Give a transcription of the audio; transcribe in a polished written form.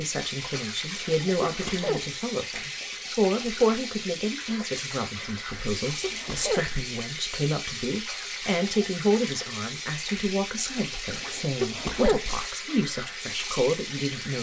such inclinations, he had no opportunity to follow them, for, before he could make any answer to Robinson's proposals, a strapping wench came up to Booth, and, taking hold of his arm, asked him to walk aside with her, saying, "What a pox! Were you such a fresh coal that you didn't know